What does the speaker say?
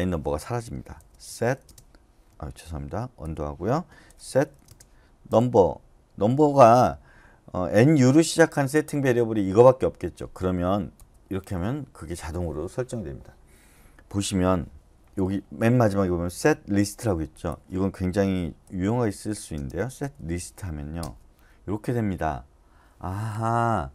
넘버가 사라집니다. set 죄송합니다. 언더하고요. set 넘버가 nu로 시작한 세팅 베리어블이 이거밖에 없겠죠. 그러면 이렇게 하면 그게 자동으로 설정이 됩니다. 보시면 여기 맨 마지막에 보면 set list라고 있죠. 이건 굉장히 유용하게 쓸 수 있는데요. set list 하면요 이렇게 됩니다. 아하,